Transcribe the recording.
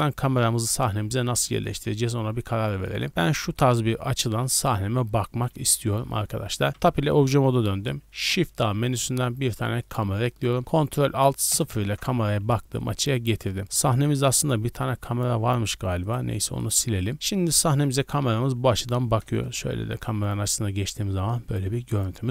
ufaktan kameramızı sahnemize nasıl yerleştireceğiz ona bir karar verelim. Ben şu tarz bir açıdan sahneme bakmak istiyorum arkadaşlar. Tab ile obje moda döndüm. Shift A menüsünden bir tane kamera ekliyorum. Ctrl Alt 0 ile kameraya baktığım açıya getirdim. Sahnemizde aslında bir tane kamera varmış galiba. Neyse onu silelim. Şimdi sahnemize kameramız bu açıdan bakıyor. Şöyle de kameranın açısına geçtiğimiz zaman böyle bir görüntümüz